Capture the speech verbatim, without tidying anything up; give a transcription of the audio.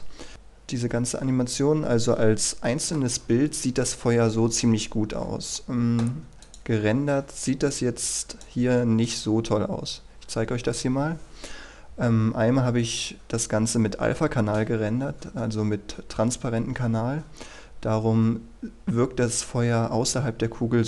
Diese ganze Animation, also als einzelnes Bild, sieht das Feuer so ziemlich gut aus. Ähm, gerendert sieht das jetzt hier nicht so toll aus. Ich zeige euch das hier mal. Ähm, einmal habe ich das Ganze mit Alpha-Kanal gerendert, also mit transparentem Kanal. Darum wirkt das Feuer außerhalb der Kugel